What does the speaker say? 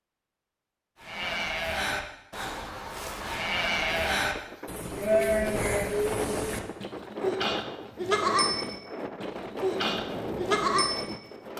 (no speech)